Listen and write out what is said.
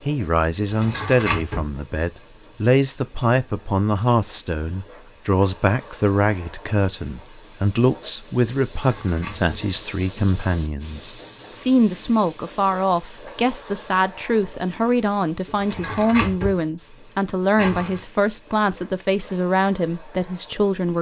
He rises unsteadily from the bed, lays the pipe upon the hearthstone, draws back the ragged curtain, and looks with repugnance at his three companions. Seen the smoke afar off, guessed the sad truth, and hurried on to find his home in ruins, and to learn by his first glance at the faces around him that his children were